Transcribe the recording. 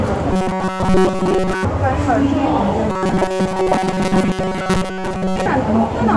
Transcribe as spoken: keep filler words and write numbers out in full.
(no speech)